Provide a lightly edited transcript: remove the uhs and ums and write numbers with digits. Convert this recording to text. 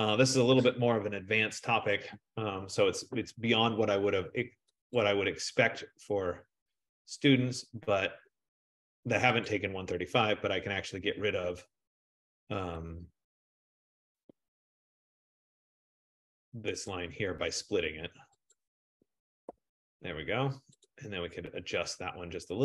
This is a little bit more of an advanced topic, so it's beyond what I would expect for students, but that haven't taken 135, but I can actually get rid of this line here by splitting it. There we go. And then we could adjust that one just a little.